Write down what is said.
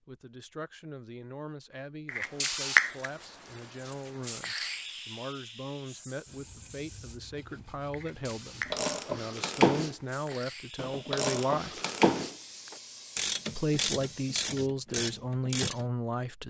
With the destruction of the enormous abbey, the whole place collapsed in a general ruin. The martyrs' bones met with the fate of the sacred pile that held them, and not a stone is now left to tell where they lie. In a place like these schools, there is only your own life to